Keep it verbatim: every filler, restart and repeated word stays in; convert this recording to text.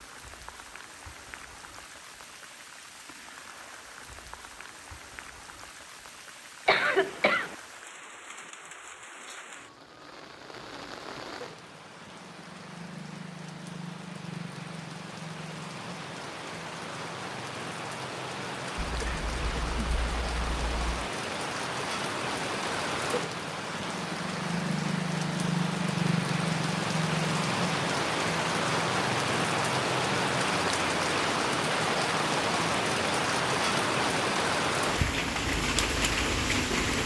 (no speech)